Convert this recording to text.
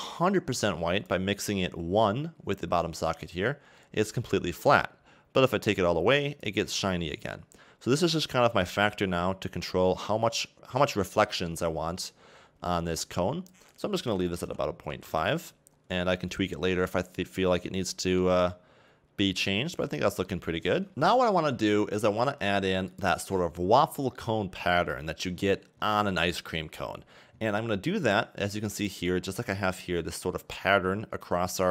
100% white by mixing it 1 with the bottom socket here, it's completely flat. But if I take it all away, it gets shiny again. So this is just kind of my factor now to control how much reflections I want on this cone. So I'm just going to leave this at about a 0.5, and I can tweak it later if I feel like it needs to be changed, but I think that's looking pretty good. Now what I want to do is I want to add in that sort of waffle cone pattern that you get on an ice cream cone. And I'm going to do that, as you can see here, just like I have here, this sort of pattern across our